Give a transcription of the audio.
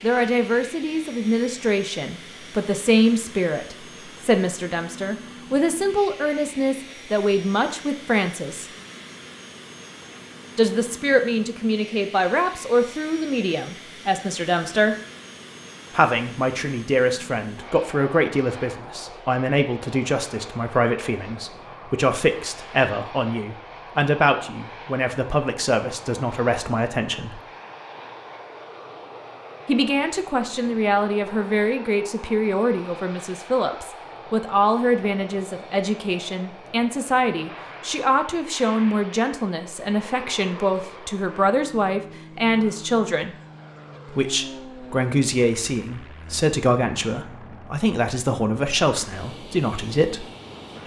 There are diversities of administration, but the same spirit, said Mr. Dempster, with a simple earnestness that weighed much with Francis. Does the spirit mean to communicate by raps or through the medium? Asked Mr. Dempster. Having, my truly dearest friend, got through a great deal of business, I am enabled to do justice to my private feelings, which are fixed, ever, on you, and about you, whenever the public service does not arrest my attention. He began to question the reality of her very great superiority over Mrs. Phillips. With all her advantages of education and society, she ought to have shown more gentleness and affection both to her brother's wife and his children. Which, Grangousier seeing, said to Gargantua, I think that is the horn of a shell snail. Do not eat it.